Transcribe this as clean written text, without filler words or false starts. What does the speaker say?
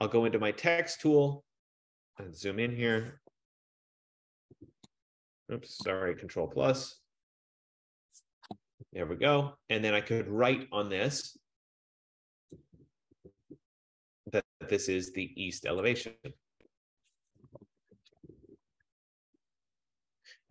I'll go into my text tool and zoom in here. Oops, sorry, Control plus. There we go. And then I could write on this that this is the east elevation.